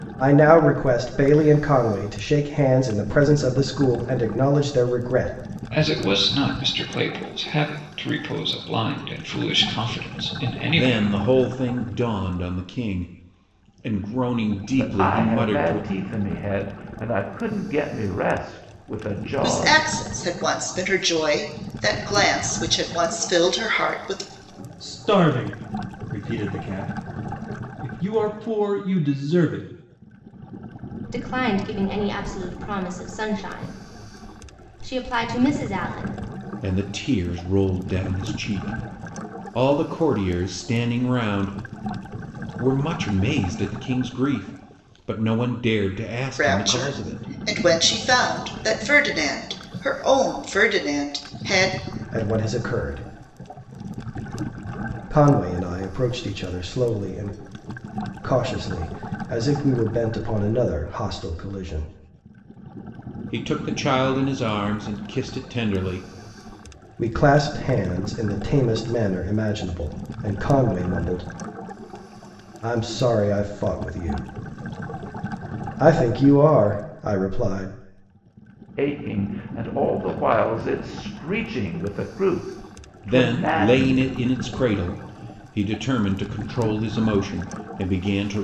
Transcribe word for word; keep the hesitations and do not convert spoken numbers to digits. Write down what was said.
I now request Bailey and Conway to shake hands in the presence of the school and acknowledge their regret. As it was not Mister Claypole's habit to repose a blind and foolish confidence in anyone. Then the whole thing dawned on the king, and groaning deeply, he muttered, I had bad teeth in me head, and I couldn't get me rest with a jaw. Whose accents had once been her joy, that glance which had once filled her heart with... Starving, repeated the cat. If you are poor, you deserve it. Declined giving any absolute promise of sunshine. She applied to Missus Allen. And the tears rolled down his cheek. All the courtiers standing round were much amazed at the king's grief, but no one dared to ask him the cause of it. And when she found that Ferdinand, her own Ferdinand, had... And what has occurred? Conway and I approached each other slowly and cautiously, as if we were bent upon another hostile collision. He took the child in his arms and kissed it tenderly. We clasped hands in the tamest manner imaginable, and Conway mumbled, I'm sorry I fought with you. I think you are, I replied. Aching, and all the while it screeching with the croup. Then, laying it in its cradle, he determined to control his emotion and began to